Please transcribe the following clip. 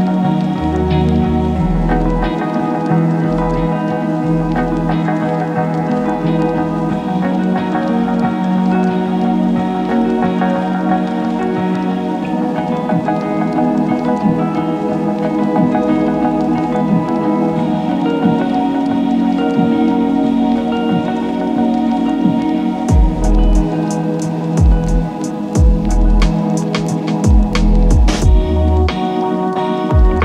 (no speech)